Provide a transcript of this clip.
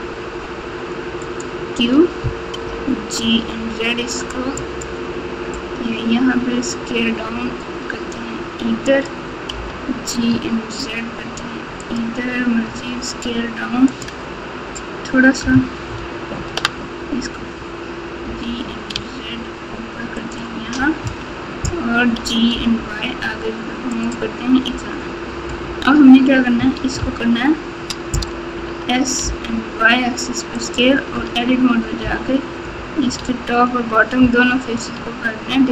Q, G and Z इसको यहाँ पे स्केल डाउन करते हैं इधर, G and Z करते हैं इधर, मज़ीद स्केल डाउन थोड़ा सा, इसको G and Z ऊपर करते हैं यहाँ, और G and Y आगे मूव करते हैं इतना। अब हमें क्या करना है, इसको करना है S and Y एक्सिस पर स्केल, और एडिट मोड में जाकर इसके टॉप और बॉटम दोनों फेसेस को करना है